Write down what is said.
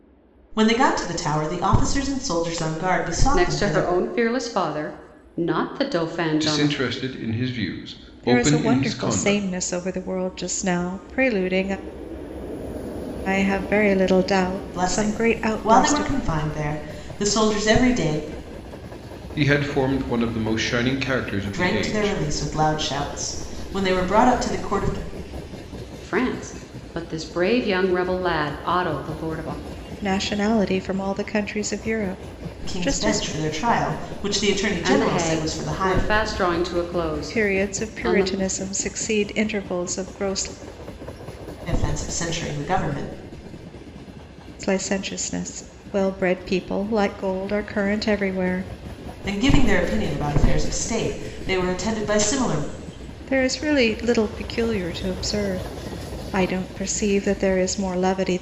When they got to the tower, the officers and soldiers on guard besought them. Next to her own fearless father, not the Dauphin disinterested in his views. There is a wonderful sameness over the world just now, preluding, I have very little doubt, some great outburst. While they were confined there, the soldiers every day he had formed one of the most shining characters of the age. Drank to their release with loud shouts. When they were brought up to the court of France, but this brave young rebel lad, Otto, the Lord of all nationality from all the countries of Europe, King's bench for their trial, which the Attorney General said was for the high. We're fast drawing to a close. Periods of Puritanism succeed intervals of gross offensive censuring the government. Licentiousness. Well-bred people, like gold, are current everywhere. And giving their opinion about affairs of state, they were attended by similar. There is really little peculiar to observe. I don't perceive that there is more levity